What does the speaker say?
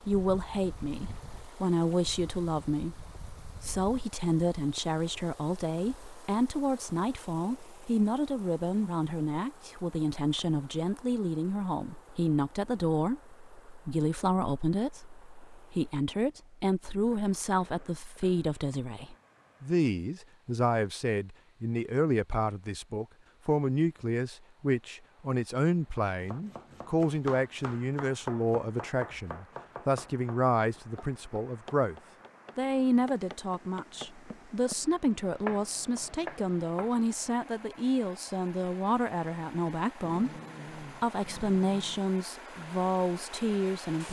You will hate me when I wish you to love me." So he tended and cherished her all day, and towards nightfall, he knotted a ribbon round her neck with the intention of gently leading her home. He knocked at the door. Gilliflower opened it. He entered and threw himself at the feet of Desiree. These, as I have said in the earlier part of this book, form a nucleus which, on its own plane, calls into action the universal law of attraction, thus giving rise to the principle of growth. They never did talk much. The snapping turtle was mistaken, though, when he said that the eels and the water adder had no backbone. Of explanations, vows, tears, and